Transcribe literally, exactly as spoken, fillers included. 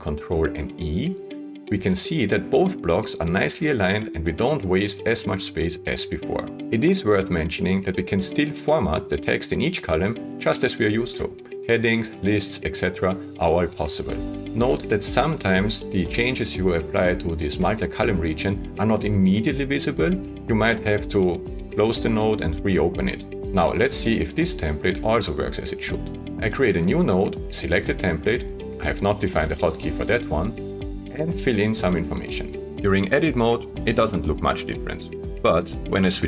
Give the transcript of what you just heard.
Control and E, we can see that both blocks are nicely aligned and we don't waste as much space as before. It is worth mentioning that we can still format the text in each column just as we are used to. Headings, lists, et cetera are all possible. Note that sometimes the changes you apply to this multi-column region are not immediately visible. You might have to close the node and reopen it. Now let's see if this template also works as it should. I create a new node, select the template, I have not defined a hotkey for that one, and fill in some information. During edit mode, it doesn't look much different. But when I switch